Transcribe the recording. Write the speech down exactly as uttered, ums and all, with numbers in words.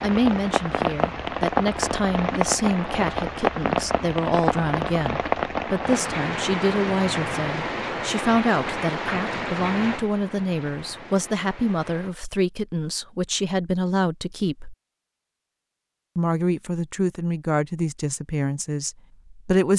I may mention here that next time the same cat had kittens, they were all drowned again. But this time she did a wiser thing. She found out that a cat belonging to one of the neighbors was the happy mother of three kittens which she had been allowed to keep. Marguerite for the truth in regard to these disappearances, but it was